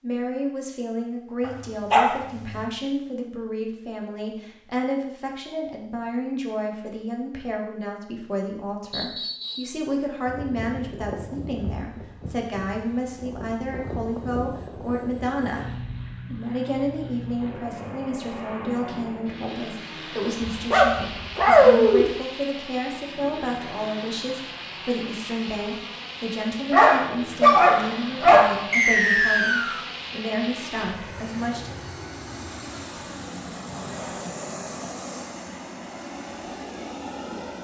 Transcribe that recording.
Mary was feeling a great deal both of compassion for the bereaved family and of affectionate, admiring joy for the young pair who knelt before the altar. "You see, we could hardly manage without sleeping there," said Guy. "We must sleep either at Colwico or at Madonna." We met again in the evening, and presently Mr. Thorndyle came and told us it was Mr. Shepherd. "Is Annie grateful for the care," said Phil, "about all our wishes for the Eastern Bay?" The gentleman for an instant only replied, "I beg your pardon," and there he stopped, as much